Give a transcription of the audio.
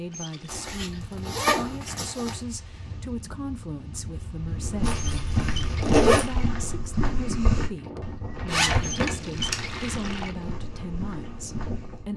made by the stream from its highest sources to its confluence with the Merced, about 6,000 feet, while the distance is only about 10 miles. An